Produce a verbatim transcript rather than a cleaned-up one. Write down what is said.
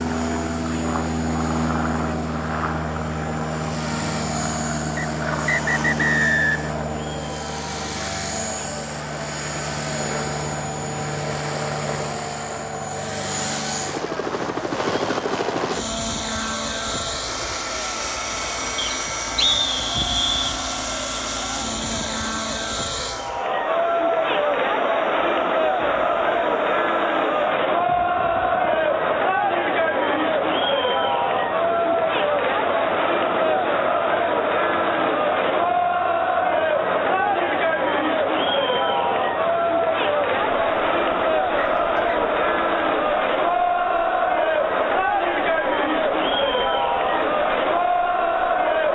(no speech)